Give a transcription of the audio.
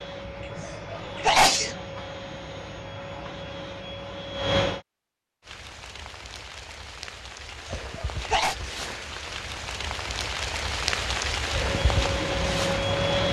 (no speech)